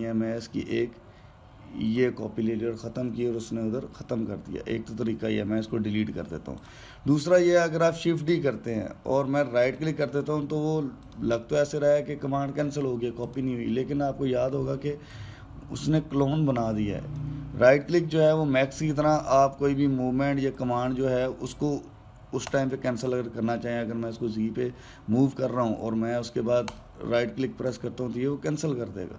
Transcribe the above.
मैं इसकी एक ये कॉपी ले ली और ख़त्म की और उसने उधर ख़त्म कर दिया। एक तो तरीका ये, मैं इसको डिलीट कर देता हूँ। दूसरा ये, अगर आप शिफ्ट डी करते हैं और मैं राइट क्लिक कर देता हूँ तो वो लग तो ऐसे रहा है कि कमांड कैंसिल हो गया, कॉपी नहीं हुई, लेकिन आपको याद होगा कि उसने क्लोन बना दिया है। राइट क्लिक जो है वो मैक्स की तरह, आप कोई भी मूवमेंट या कमांड जो है उसको उस टाइम पे कैंसिल अगर करना चाहें, अगर मैं इसको जी पे मूव कर रहा हूँ और मैं उसके बाद राइट क्लिक प्रेस करता हूँ तो ये वो कैंसिल कर देगा।